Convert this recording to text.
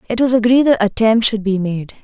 It was agreed the attempt should be made.